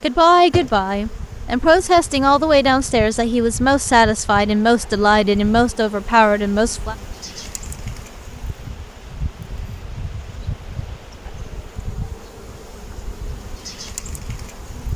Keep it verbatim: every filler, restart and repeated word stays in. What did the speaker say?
Goodbye, goodbye. And protesting all the way downstairs that he was most satisfied and most delighted and most overpowered and most flat.